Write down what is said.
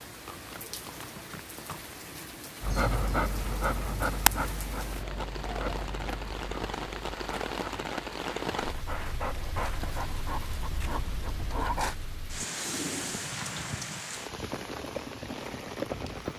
(no speech)